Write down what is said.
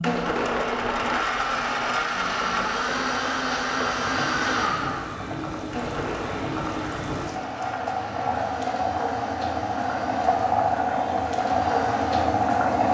(no speech)